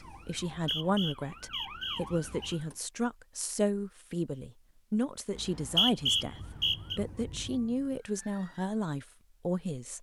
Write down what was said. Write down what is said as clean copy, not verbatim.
If she had one regret, it was that she had struck so feebly. Not that she desired his death, but that she knew it was now her life or his.